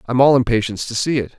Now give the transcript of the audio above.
I'm all impatience to see it.